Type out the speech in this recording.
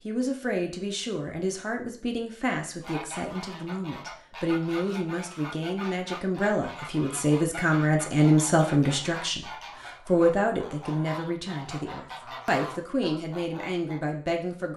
He was afraid, to be sure, and his heart was beating fast with the excitement of the moment, but he knew he must regain the magic umbrella if he would save his comrades and himself from destruction, for without it they could never return to the earth. The Queen had made him angry by begging for